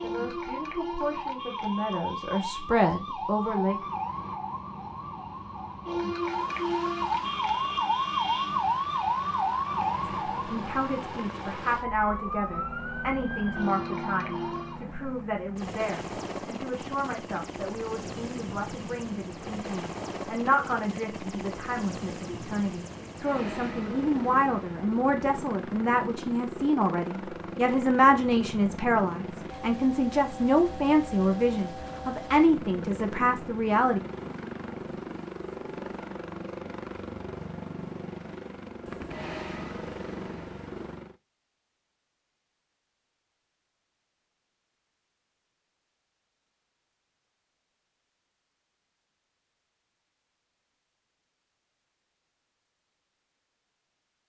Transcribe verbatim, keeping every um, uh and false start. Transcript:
Those beautiful portions of the meadows are spread over Lake. We counted feet for half an hour together, anything to mark the time, to prove that it was there, and to assure myself that we were within the blessed range of its influence, and not gone adrift into the timelessness of eternity. Surely something even wilder and more desolate than that which he has seen already. Yet his imagination is paralyzed, and can suggest no fancy or vision of anything to surpass the reality.